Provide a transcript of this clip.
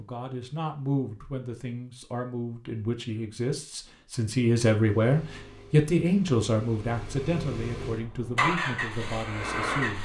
God is not moved when the things are moved in which he exists, since he is everywhere. Yet the angels are moved accidentally according to the movement of the bodies assumed.